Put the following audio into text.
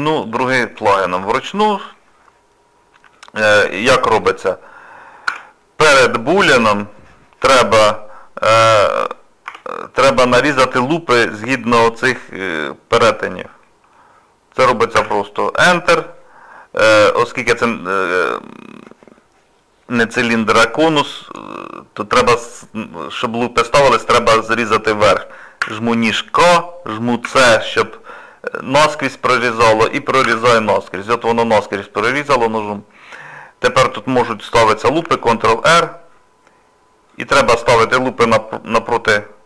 Ну, другим плагіном вручну. Як робиться? Перед буліном треба нарізати лупи згідно цих перетинів. Це робиться просто Enter, оскільки це не циліндр, а конус, то треба, щоб лупи ставились, треба зрізати вверх. Жму ніж К, жму С, щоб наскрізь прорізало, і прорізаю наскрізь. От воно наскрізь прорізало ножом. Тепер тут можуть ставитися лупи, Ctrl-R. І треба ставити лупи напроти